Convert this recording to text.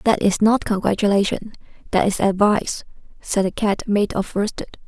"That is not congratulation, that is advice," said the cat made of worsted.